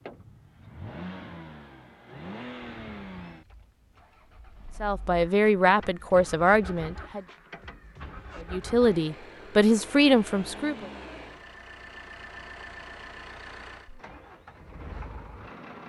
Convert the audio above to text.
By a very rapid course of argument had utility, but his freedom from scruple.